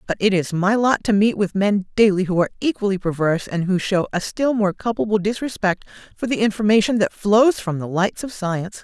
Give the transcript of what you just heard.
But it is my lot to meet with men daily who are equally perverse and who show a still more culpable disrespect for the information that flows from the lights of science.